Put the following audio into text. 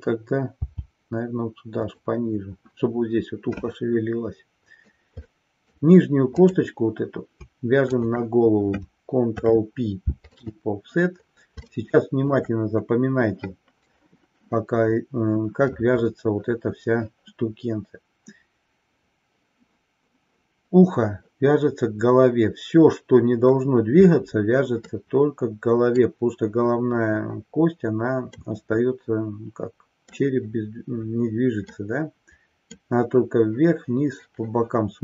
Тогда, наверное, вот сюда аж пониже, чтобы вот здесь вот ухо шевелилось. Нижнюю косточку вот эту вяжем на голову. Ctrl-P, Offset. Сейчас внимательно запоминайте, пока как вяжется вот эта вся штукенция. Ухо вяжется к голове. Все, что не должно двигаться, вяжется только к голове, потому что головная кость, она остается, как череп не движется, да? Она только вверх, вниз, по бокам